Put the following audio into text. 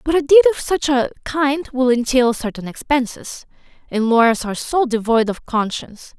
But a deed of such a kind will entail certain expenses, and lawyers are so devoid of conscience